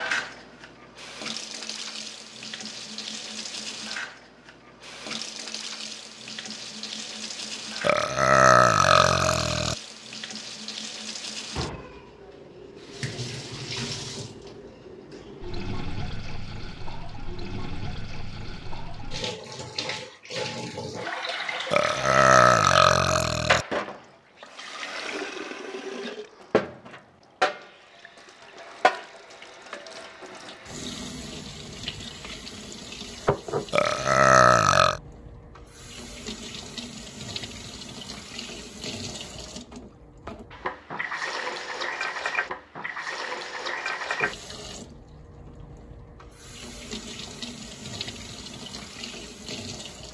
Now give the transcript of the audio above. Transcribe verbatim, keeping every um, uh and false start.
(no speech)